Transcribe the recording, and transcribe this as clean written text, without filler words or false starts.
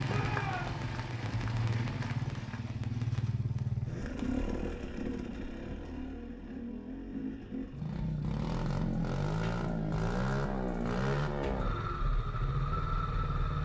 (no speech)